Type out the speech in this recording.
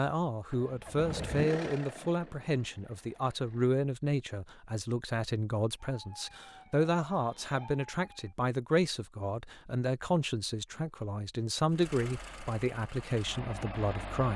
There are who at first fail in the full apprehension of the utter ruin of nature as looked at in God's presence, though their hearts have been attracted by the grace of God and their consciences tranquilized in some degree by the application of the blood of Christ.